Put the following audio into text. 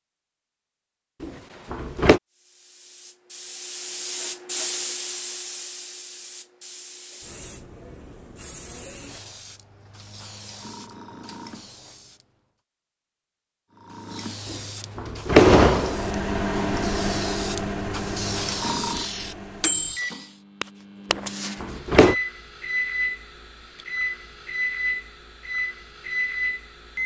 (no speech)